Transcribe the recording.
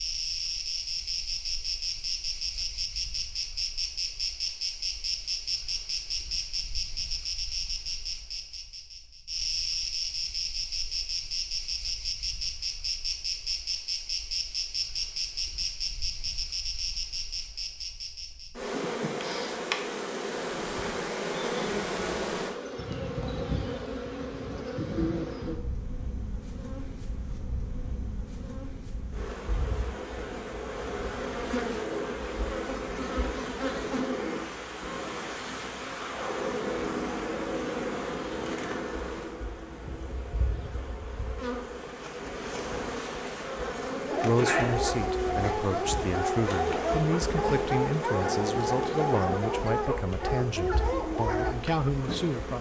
Rose from her seat and approached the intruder. From these conflicting influences resulted a line which might become a tangent. Calhoun would assume